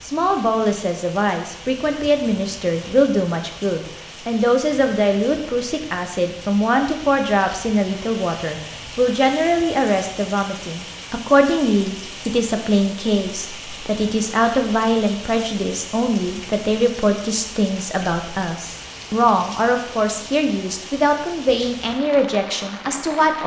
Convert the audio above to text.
Small boluses of ice frequently administered will do much good, and doses of dilute prussic acid from 1 to 4 drops in a little water will generally arrest the vomiting. Accordingly, it is a plain case that it is out of violent prejudice only that they report these things about us. Wrong are of course here used without conveying any rejection as to what